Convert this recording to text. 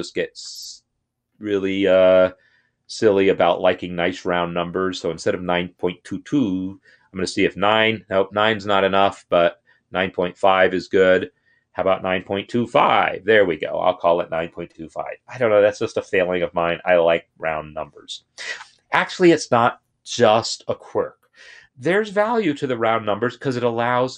just gets really silly about liking nice round numbers. So instead of 9.22, I'm going to see if 9's not enough, but 9.5 is good. How about 9.25? There we go. I'll call it 9.25. I don't know. That's just a failing of mine. I like round numbers. Actually, it's not just a quirk. There's value to the round numbers because it allows